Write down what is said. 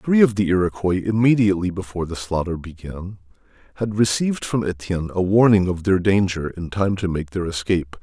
3 of the Iroquois, immediately before the slaughter began, had received from Etienne a warning of their danger in time to make their escape,